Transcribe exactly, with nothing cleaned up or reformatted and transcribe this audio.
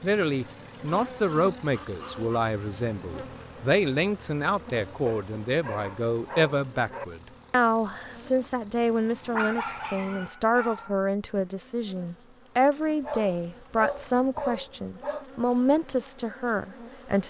Verily, not the rope makers will I resemble. They lengthen out their cord, and thereby go ever backward. Now, since that day when Mister Lennox came and startled her into a decision, every day brought some question, momentous to her, and to